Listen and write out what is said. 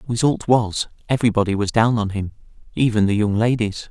Result was, everybody was down on him, even the young ladies.